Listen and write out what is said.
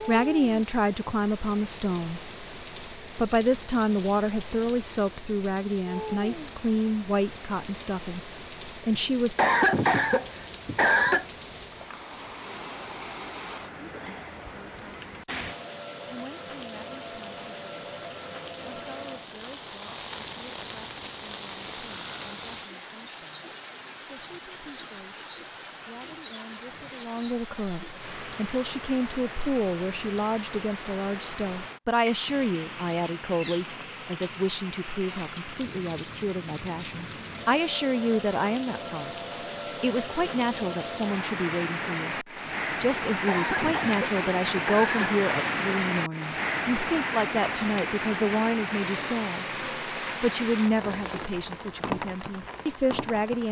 Raggedy Ann tried to climb upon the stone, but by this time the water had thoroughly soaked through Raggedy Ann's nice, clean, white cotton stuffing, and she was... Raggedy Ann drifted along with the current until she came to a pool where she lodged against a large stone. "But I assure you," I added coldly, as if wishing to prove how completely I was cured of my passion, "I assure you that I am not false. It was quite natural that someone should be waiting for you, just as it was quite natural that I should go from here at 3 in the morning. You think like that tonight because the wine has made you sad, but you would never have the patience that you pretend to." He fished Raggedy Ann